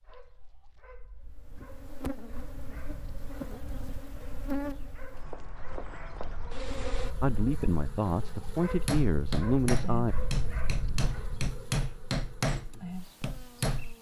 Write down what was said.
I'd leap in my thoughts, the pointed ears and luminous eyes.